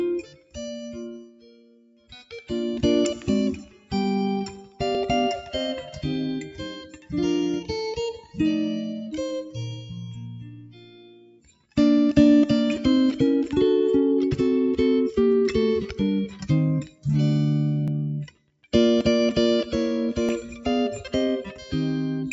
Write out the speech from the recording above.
(no speech)